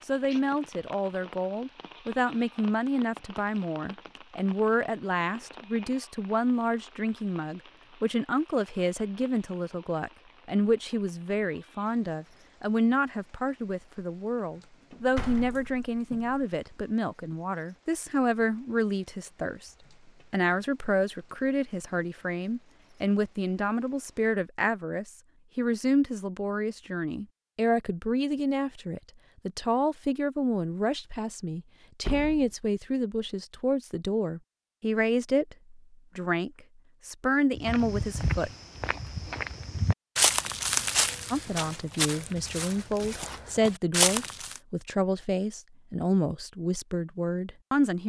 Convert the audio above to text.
So they melted all their gold without making money enough to buy more, and were at last reduced to one large drinking mug, which an uncle of his had given to little Gluck, and which he was very fond of, and would not have parted with for the world, though he never drank anything out of it but milk and water. This, however, relieved his thirst. An hour's repose recruited his hardy frame, and with the indomitable spirit of avarice, he resumed his laborious journey. Ere I could breathe again after it, the tall figure of a woman rushed past me, tearing its way through the bushes towards the door. He raised it, drank, spurned the animal with his foot. "Confidant of you, Mr. Wingfold," said the dwarf, with troubled face and almost whispered word.